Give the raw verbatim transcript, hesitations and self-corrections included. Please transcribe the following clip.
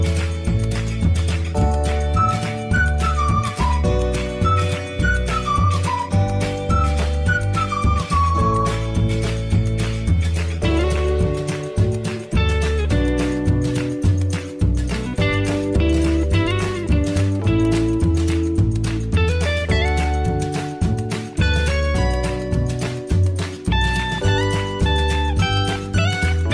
(no speech)